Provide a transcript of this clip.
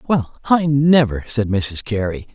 "Well, I never," said Mrs. Carey.